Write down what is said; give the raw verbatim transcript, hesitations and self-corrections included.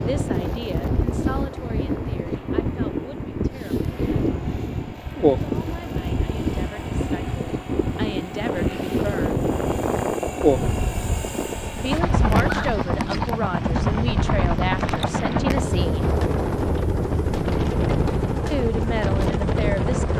This idea, consolatory in theory, I felt would be terribly good. Well, with all my might, I endeavored to stifle it. I endeavored to be firm. Well, Felix marched over to Uncle Roger's and we trailed after, scenting a scene. Who to meddle in an affair of this kind?